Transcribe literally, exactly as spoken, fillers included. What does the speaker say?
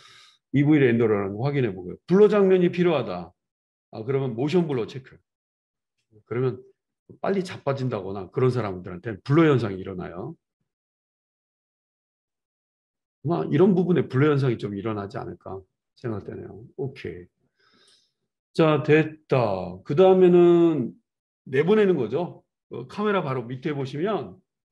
이브이 렌더러라는 거 확인해 보고요. 블러 장면이 필요하다. 아, 그러면 모션 블러 체크. 그러면 빨리 자빠진다거나 그런 사람들한테는 블러 현상이 일어나요. 아마 이런 부분에 블러 현상이 좀 일어나지 않을까 생각되네요. 오케이. 자, 됐다. 그 다음에는 내보내는 거죠. 어, 카메라 바로 밑에 보시면